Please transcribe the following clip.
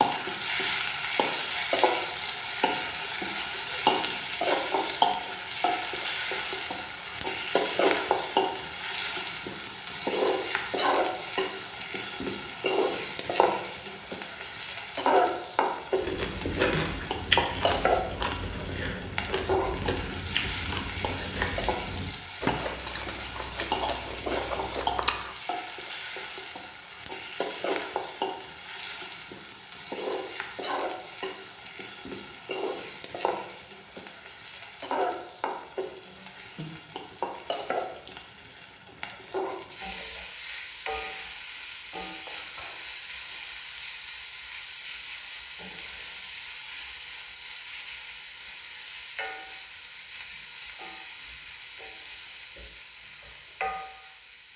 (no speech)